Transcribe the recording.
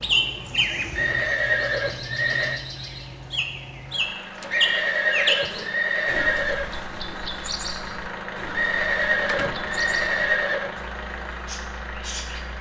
(no speech)